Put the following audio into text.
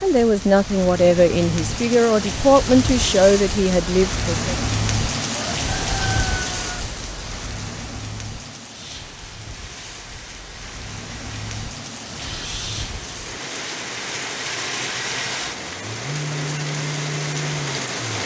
and there was nothing whatever in his figure or deportment to show that he had lived for 7 years.